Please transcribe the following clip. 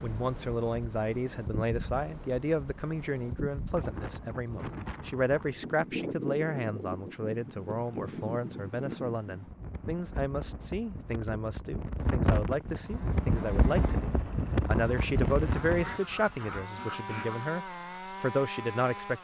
When once her little anxieties had been laid aside, the idea of the coming journey grew in pleasantness every moment. She read every scrap she could lay her hands on which related to Rome or Florence or Venice or London. Things I must see, things I must do, things I would like to see, things I would like to do. Another she devoted to various good shopping addresses which had been given her, for though she did not expect